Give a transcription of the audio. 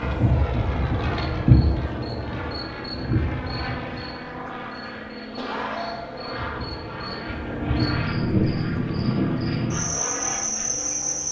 (no speech)